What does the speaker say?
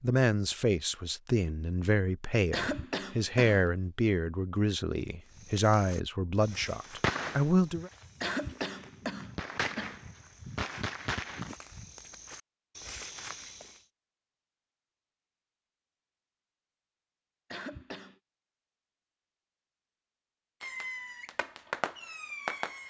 The man's face was thin and very pale. His hair and beard were grizzly. His eyes were bloodshot. "I will direct..."